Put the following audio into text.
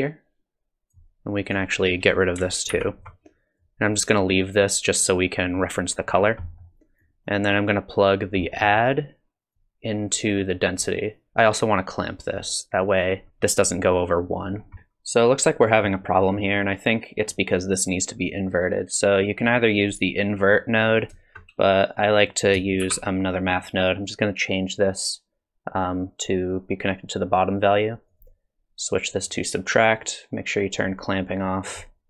here. And we can actually get rid of this too. And I'm just going to leave this just so we can reference the color. And then I'm going to plug the add into the density. I also want to clamp this. That way this doesn't go over 1. So it looks like we're having a problem here, and I think it's because this needs to be inverted. So you can either use the invert node, but I like to use another math node. I'm just going to change this to be connected to the bottom value. Switch this to subtract. Make sure you turn clamping off.